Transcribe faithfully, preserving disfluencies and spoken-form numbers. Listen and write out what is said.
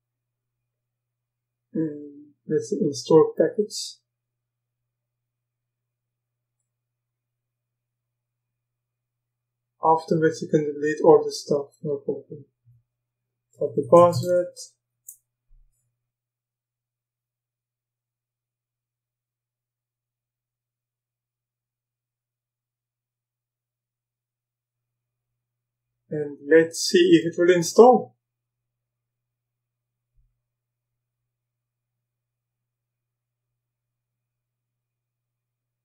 And let's install package. Afterwards you can delete all the stuff, no problem. Copy password. And let's see if it will install.